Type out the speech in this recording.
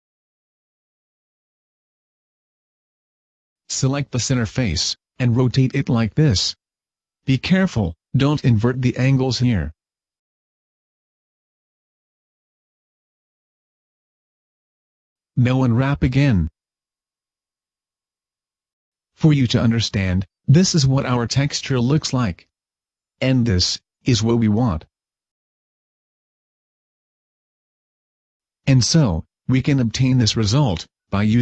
Select the center face, and rotate it like this. Be careful, don't invert the angles here. Now unwrap again. For you to understand, this is what our texture looks like. And this is what we want. And so, we can obtain this result by using